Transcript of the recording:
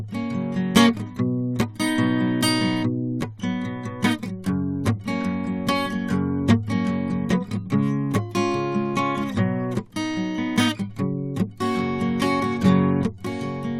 (no speech)